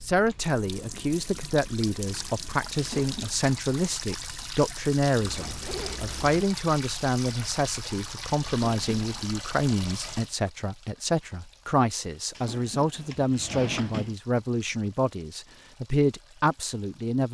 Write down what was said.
Tsereteli accused the cadet leaders of practicing a centralistic doctrinarism, of failing to understand the necessity for compromising with the Ukrainians, etc., etc. Crisis, as a result of the demonstration by these revolutionary bodies, appeared absolutely inevitable.